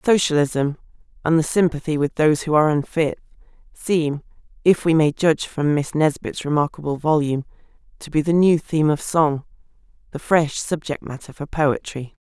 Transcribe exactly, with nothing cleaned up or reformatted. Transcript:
Socialism, and the sympathy with those who are unfit, seem, if we may judge from Miss Nesbit's remarkable volume, to be the new theme of song, the fresh subject matter for poetry.